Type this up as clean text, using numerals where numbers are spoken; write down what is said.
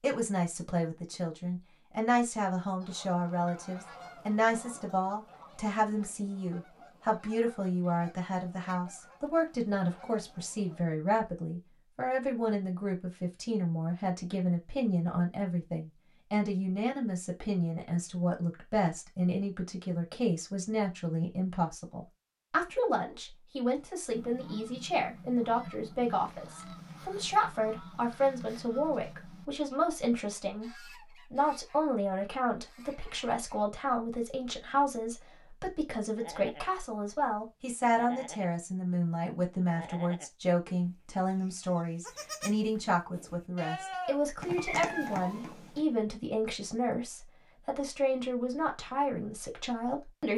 It was nice to play with the children, and nice to have a home to show our relatives, and nicest of all, to have them see you, how beautiful you are at the head of the house. The work did not, of course, proceed very rapidly, for everyone in the group of 15 or more had to give an opinion on everything, and a unanimous opinion as to what looked best in any particular case was naturally impossible. After lunch, he went to sleep in the easy chair in the doctor's big office. From Stratford, our friends went to Warwick, which is most interesting, not only on account of the picturesque old town with its ancient houses, but because of its great castle as well. He sat on the terrace in the moonlight with them afterwards, joking, telling them stories, and eating chocolates with the rest. It was clear to everyone, even to the anxious nurse, that the stranger was not tiring the sick child.